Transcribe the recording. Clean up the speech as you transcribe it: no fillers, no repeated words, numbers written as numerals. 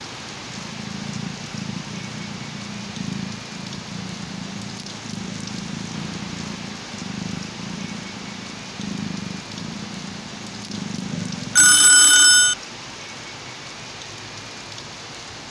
(no speech)